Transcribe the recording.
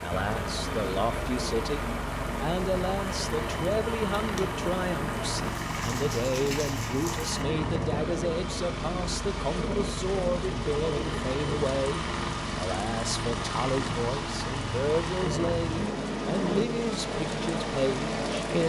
Alas, the lofty city, and alas, the trebly 100 triumphs, and the day when Brutus made the dagger's edge surpass the conqueror's sword in bearing fame away. Alas, for Tully's voice, and Virgil's lay, and Livy's pictured page,